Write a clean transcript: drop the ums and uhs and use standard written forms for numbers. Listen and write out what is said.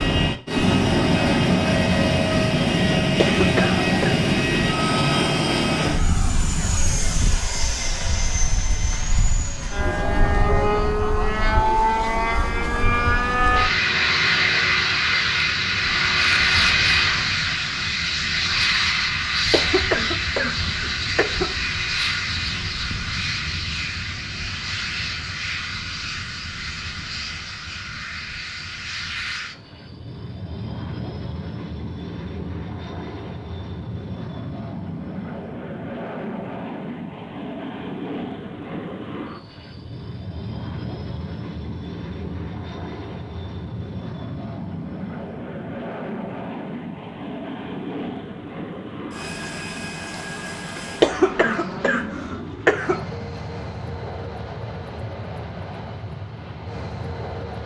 (no speech)